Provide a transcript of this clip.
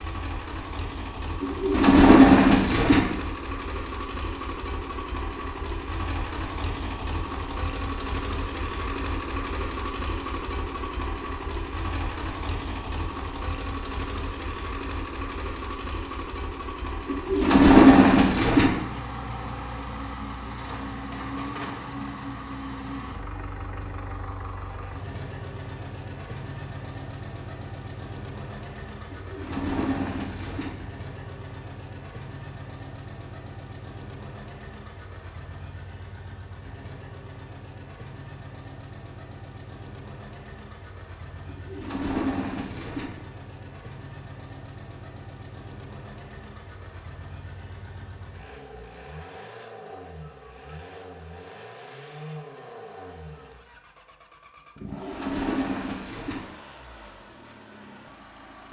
(no speech)